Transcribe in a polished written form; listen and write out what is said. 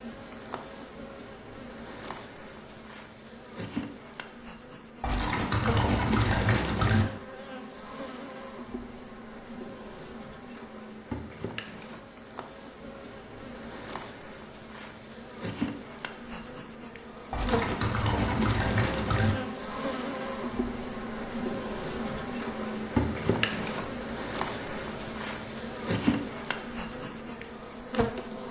(no speech)